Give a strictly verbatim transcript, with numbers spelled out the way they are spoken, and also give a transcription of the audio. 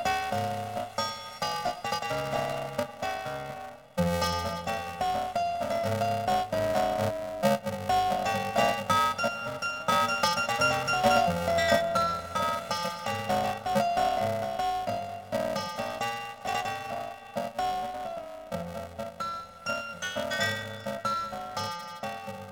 (no speech)